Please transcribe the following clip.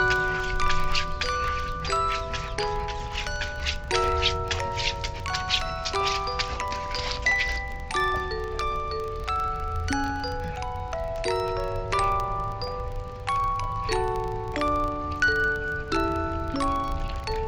(no speech)